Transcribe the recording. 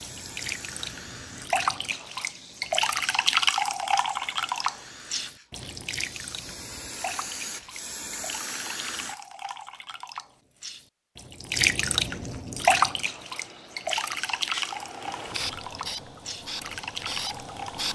(no speech)